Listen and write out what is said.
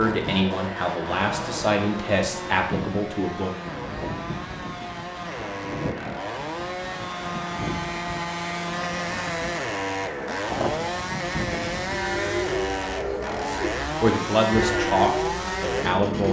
To anyone how the last deciding tests applicable to a book. Or the bloodless chalk of palatable